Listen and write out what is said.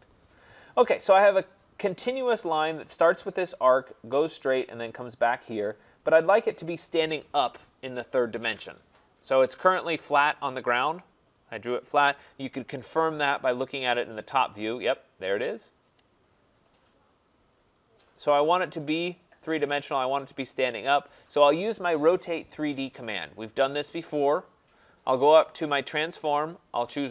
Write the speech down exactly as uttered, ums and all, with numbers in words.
Okay, so I have a continuous line that starts with this arc, goes straight, and then comes back here, but I'd like it to be standing up in the third dimension. So it's currently flat on the ground. I drew it flat. You could confirm that by looking at it in the top view. Yep, there it is. So I want it to be three-dimensional. I want it to be standing up. So I'll use my rotate three D command. We've done this before. I'll go up to my transform. I'll choose